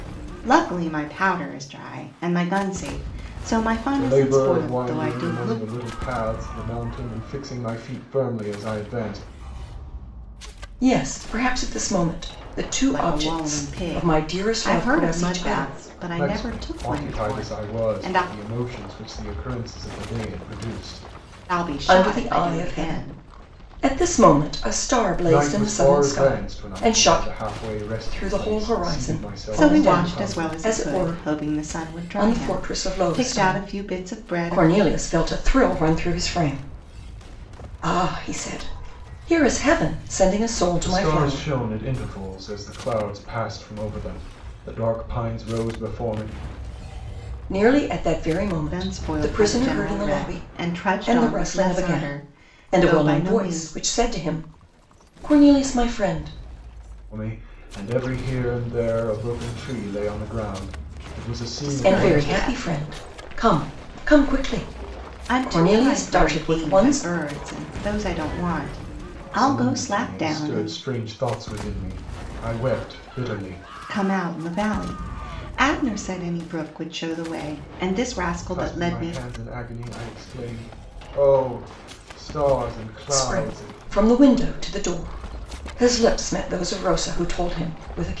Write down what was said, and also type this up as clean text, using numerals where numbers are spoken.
Luckily, my powder is dry and my gun safe, so my fun isn't spoiled, though I do look... the little paths of the mountain and fixing my feet firmly as I advanced. Yes, perhaps at this moment, the two objects of my dearest love could have mud baths, but I never took one before. Occupied as I was with the emotions which the occurrences of the day had produced. I'll be shot under the eye of heaven. At this moment, a star blazed in the southern sky and shot through the whole horizon. So we watched as well as it were, hoping the sun would dry on the fortress of Lodestone. Picked out a few bits of bread. Cornelius felt a thrill run through his frame. Ah, he said, here is heaven sending a soul to my flower. The stars shone at intervals as the clouds passed from over them. The dark pines rose before me. Nearly at that very moment, the prisoner heard in the lobby, and the rustling of a gun, and a well-known voice which said to him, Cornelius, my friend. And every here and there a broken tree lay on the ground. It was a scene and very happy friend. Come quickly. Cornelius darted with one birds and those I don't want. I'll go slap down. Strange thoughts within me. I wept bitterly. Come out in the valley. Abner said any brook would show the way, and this rascal that led me. Hands in agony, I exclaimed, oh, stars and clouds. Sprang from the window to the door. His lips met those of Rosa, who told him, with a